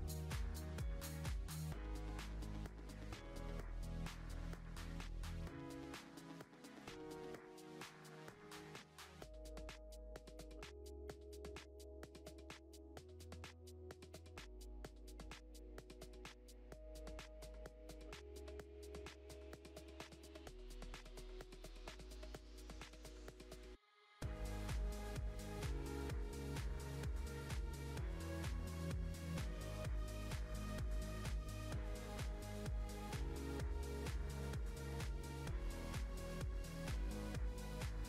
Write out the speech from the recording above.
(no speech)